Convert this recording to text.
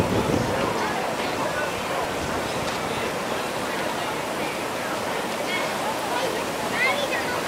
(no speech)